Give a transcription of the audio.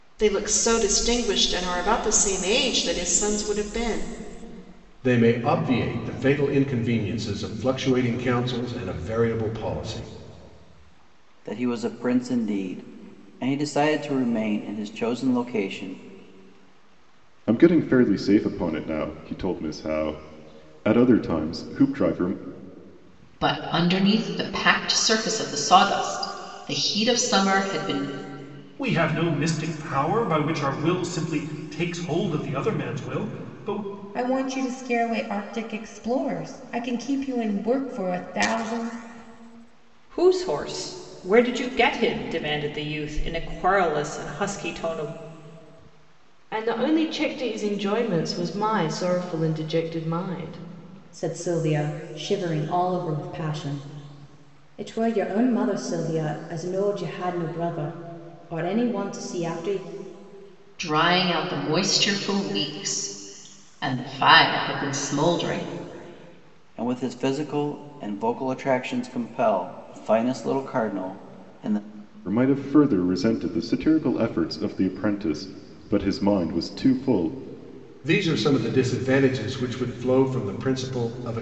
They look so distinguished and are about the same age that his sons would have been. They may obviate the fatal inconveniences of fluctuating councils and a variable policy. That he was a prince indeed, and he decided to remain in his chosen location. I'm getting fairly safe upon it now, he told Miss Howe. At other times, Hoopdriver... But underneath the packed surface of the sawdust, the heat of summer had been... We have no mystic power by which our will simply takes hold of the other man's will, but... I want you to scare away Arctic explorers. I can keep you in work for 1,000... Whose horse? Where did you get him? Demanded the youth in a querulous and husky tone of... And the only check to his enjoyments was my sorrowful and dejected mind, said Sylvia, shivering all over with passion. It were your own mother, Sylvia, as knowed you had no brother, or any one to see after you. Drying out the moisture for weeks, and the fire had been smouldering. And with his physical and vocal attractions compel the finest little cardinal in the... Or might have further resented the satirical efforts of the apprentice, but his mind was too full. These are some of the disadvantages which would flow from the principle of